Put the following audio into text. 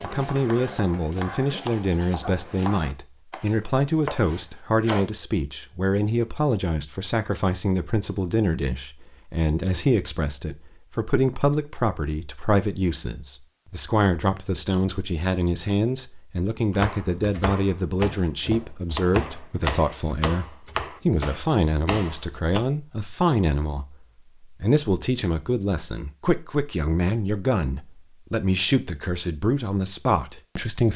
The company reassembled and finished their dinner as best they might. In reply to a toast, Hardy made a speech, wherein he apologized for sacrificing the principal dinner dish, and, as he expressed it, for putting public property to private uses. The squire dropped the stones which he had in his hands, and looking back at the dead body of the belligerent sheep, observed, with a thoughtful air, "He was a fine animal, Mr. Crayon, a fine animal, and this will teach him a good lesson. Quick, quick, young man, your gun! Let me shoot the cursed brute on the spot." Interesting